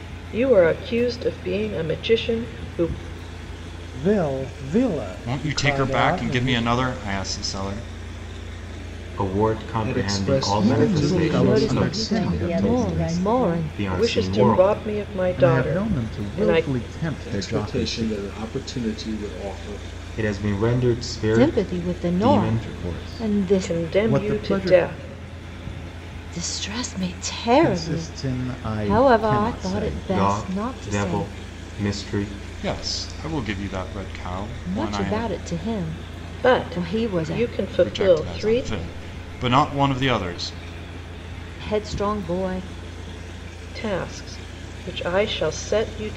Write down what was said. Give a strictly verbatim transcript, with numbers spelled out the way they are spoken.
You are accused of being a magician who... Vil, Villa. Won't you take her back and give me another? I asked the seller. Award comprehending all manifestations of sin wishes to rob me of my daughter, and I tempt the expectation that an opportunity would offer. It has been rendered spirit, sympathy with the demon, and this condemn you to death. Distress me terribly. In, I However, I thought say. it best God, not to devil, say. Mystery. Yes, I will give you that red cow. Much about it to him, but for he was you can fulfill three, but not one of the others. Headstrong boy. Tasks, which I shall set you